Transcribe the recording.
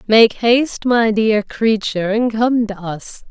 Make haste, my dear creature, and come to us.